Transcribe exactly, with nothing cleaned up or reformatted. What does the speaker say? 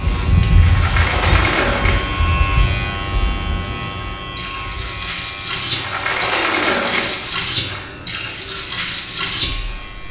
(no speech)